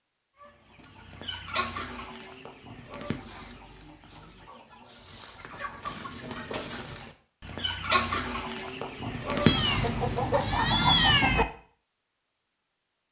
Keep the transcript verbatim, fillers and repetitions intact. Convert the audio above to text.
(no speech)